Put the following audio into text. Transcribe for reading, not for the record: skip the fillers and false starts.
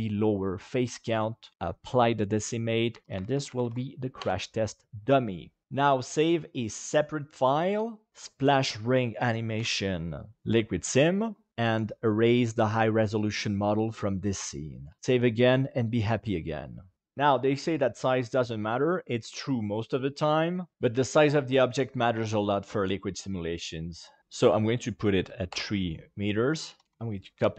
lower face count, apply the decimate, and this will be the crash test dummy. Now save a separate file, splash ring animation, liquid sim, and erase the high resolution model from this scene. Save again and be happy again. Now, they say that size doesn't matter. It's true most of the time, but the size of the object matters a lot for liquid simulations. So I'm going to put it at 3 meters. I'm going to copy